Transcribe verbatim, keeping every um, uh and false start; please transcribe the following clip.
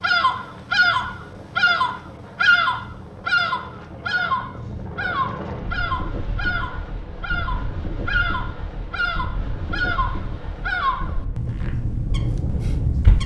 (no speech)